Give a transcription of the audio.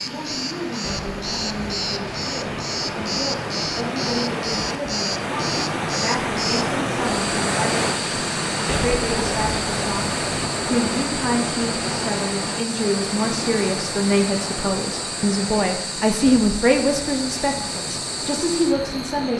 Injury was more serious than they had supposed. He's a boy. I see him with gray whiskers and spectacles, just as he looks in Sunday